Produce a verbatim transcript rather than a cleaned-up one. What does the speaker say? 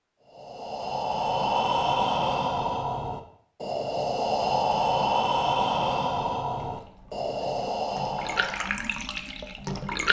(no speech)